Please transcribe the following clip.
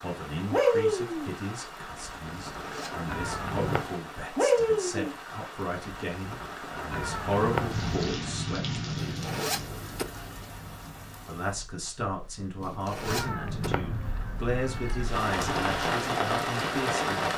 of an increase of Kitty's customers, and this horrible Betsy had set upright again, and this horrible court swept clean. Alaska starts into a half-risen attitude, glares with his eyes, and lashes about him fiercely like